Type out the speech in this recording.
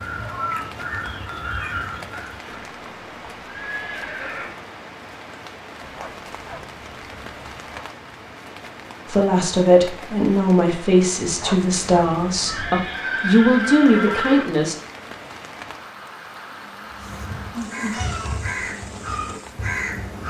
The last of it, and now my face is to the stars. You will do me the kindness.